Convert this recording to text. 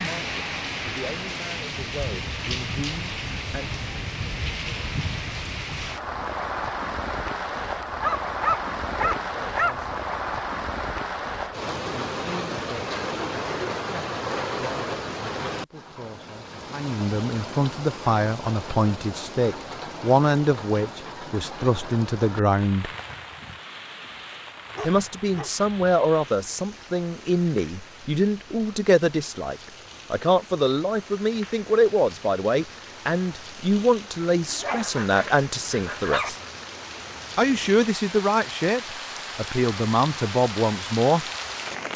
Arthur is the only man in the world between whom and... hanging them in front of the fire on a pointed stick, one end of which was thrust into the ground. There must have been somewhere or other something in me you didn't altogether dislike. I can't for the life of me think what it was, by the way, and you want to lay stress on that and to sink the rest. Are you sure this is the right shape? Appealed the man to Bob once more.